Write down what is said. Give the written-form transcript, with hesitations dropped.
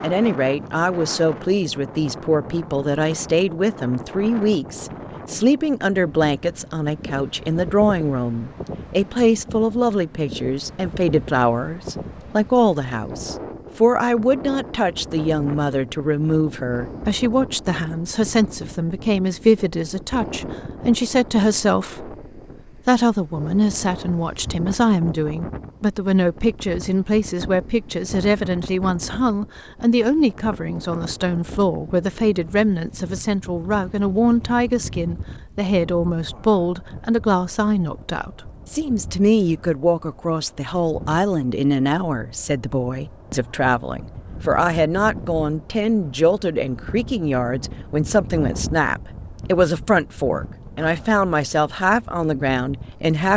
At any rate, I was so pleased with these poor people that I stayed with them 3 weeks, sleeping under blankets on a couch in the drawing room, a place full of lovely pictures and faded flowers, like all the house. For I would not touch the young mother to remove her. As she watched the hands, her sense of them became as vivid as a touch, and she said to herself, "That other woman has sat and watched him as I am doing." But there were no pictures in places where pictures had evidently once hung, and the only coverings on the stone floor were the faded remnants of a central rug and a worn tiger skin, the head almost bald, and a glass eye knocked out. "Seems to me you could walk across the whole island in an hour," said the boy, of traveling, for I had not gone 10 jolted and creaking yards when something went snap. It was a front fork, and I found myself half on the ground and half